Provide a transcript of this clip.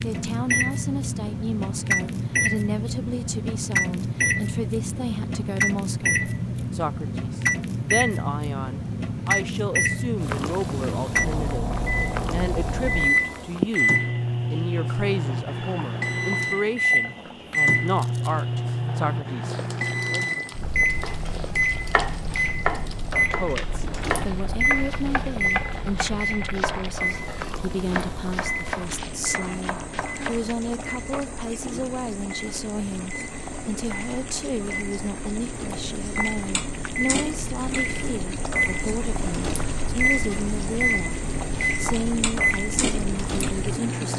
Their townhouse and estate near Moscow had inevitably to be sold, and for this they had to go to Moscow. Socrates. Then, Ion, I shall assume the nobler alternative, and attribute to you, in your praises of Homer, inspiration, and not art. Socrates. Poets. So whatever it may be, and shouting to his horses, he began to pass the first sleigh. He was only a couple of paces away when she saw him, and to her too he was not the Nicholas she had known, knowing slightly feared the thought of him. He was even the real one, seeing new faces and new people that interested